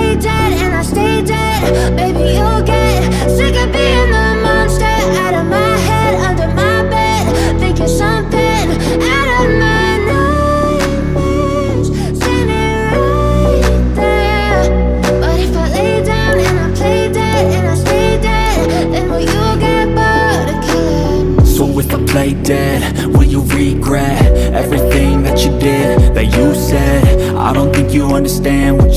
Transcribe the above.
dead and I stay dead. Baby, you'll get sick of being the monster out of my head, under my bed, thinking something out of my nightmares, standing right there. But if I lay down and I play dead and I stay dead, then will you get bored of killing me? So if I play dead, will you regret everything that you did, that you said? I don't think you understand what